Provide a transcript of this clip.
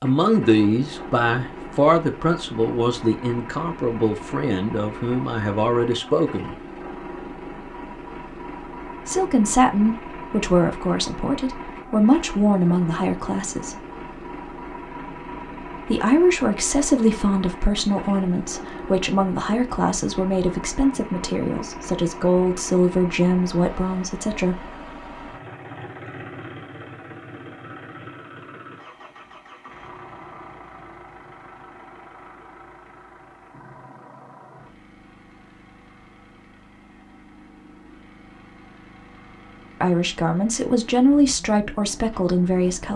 Among these, by far the principal was the incomparable friend of whom I have already spoken. Silk and satin, which were of course imported, were much worn among the higher classes. The Irish were excessively fond of personal ornaments, which among the higher classes were made of expensive materials, such as gold, silver, gems, white bronze, etc. Irish garments, it was generally striped or speckled in various colors.